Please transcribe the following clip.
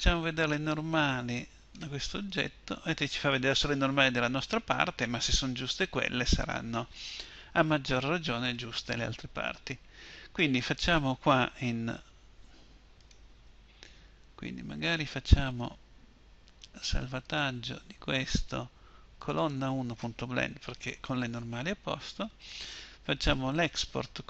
facciamo vedere le normali da questo oggetto, vedete, ci fa vedere solo le normali della nostra parte, ma se sono giuste quelle saranno a maggior ragione giuste le altre parti. Quindi facciamo qua quindi magari facciamo salvataggio di questo colonna 1.blend perché con le normali a posto, facciamo l'export